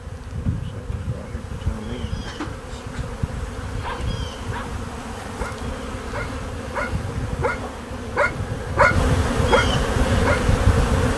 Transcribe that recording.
(no speech)